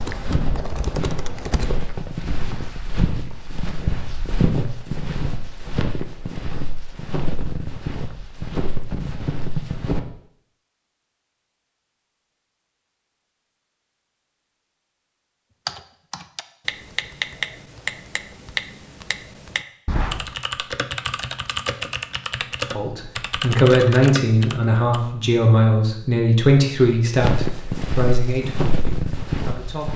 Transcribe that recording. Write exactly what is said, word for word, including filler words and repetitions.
And covered nineteen and a half geomiles, nearly twenty-three staffed, rising eight at the top.